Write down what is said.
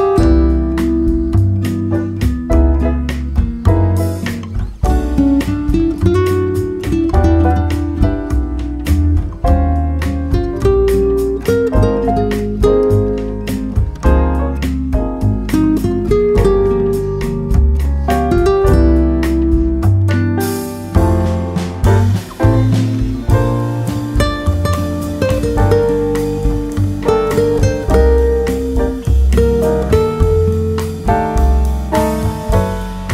(no speech)